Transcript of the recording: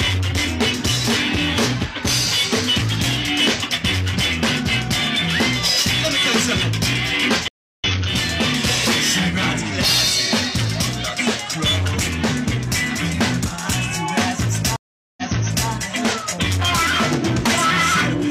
(no speech)